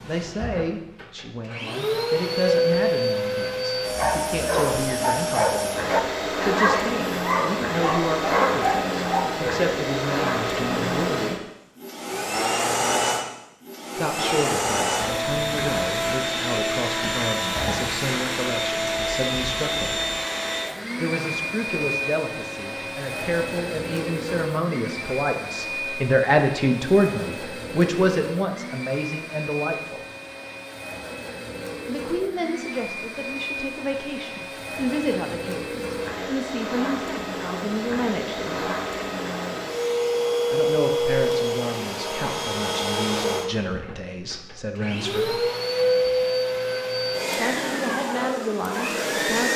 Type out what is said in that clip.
They say, she went on, that it doesn't matter nowadays. You can't tell who your grandfather is. So just think, we don't know who our father is, except that his name is John Woodley. Stop short of her, and turning away, looked out across the garden as if some recollection had suddenly struck her. There was a scrupulous delicacy and a careful and even ceremonious politeness in their attitude toward me, which was at once amazing and delightful. The Queen then suggested that we should take a vacation and visit other kingdoms and see for himself how things were managed. I don't know if parents and guardians count for much in these degenerate days, said Ransford. As for the head man of the line,